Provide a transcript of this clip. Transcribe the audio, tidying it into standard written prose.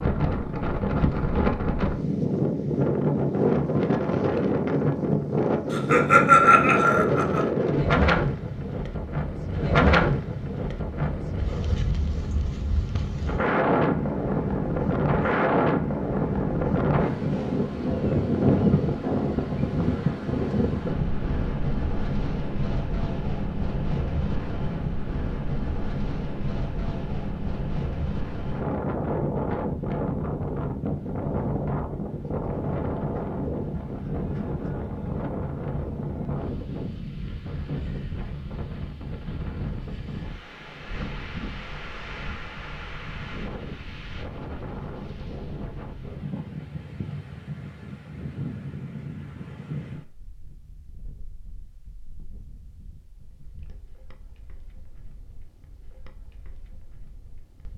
(no speech)